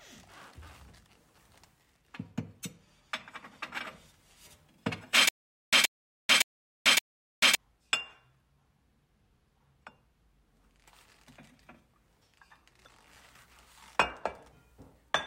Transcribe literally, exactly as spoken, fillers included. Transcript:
(no speech)